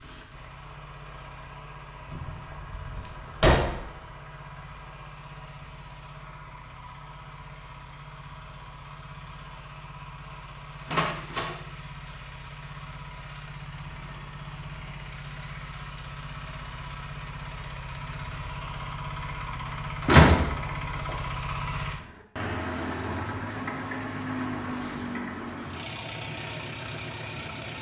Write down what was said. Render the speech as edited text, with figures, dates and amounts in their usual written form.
(no speech)